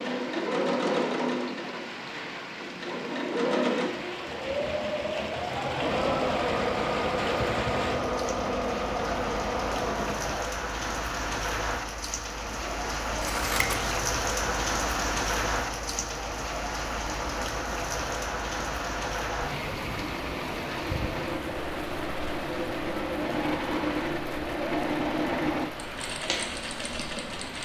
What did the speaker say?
(no speech)